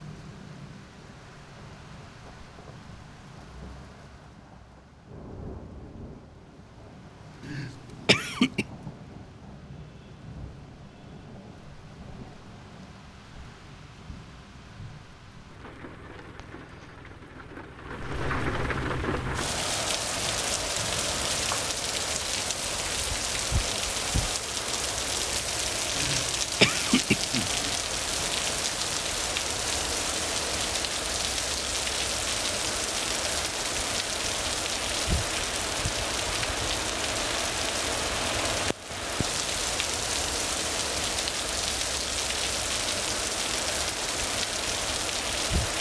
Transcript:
(no speech)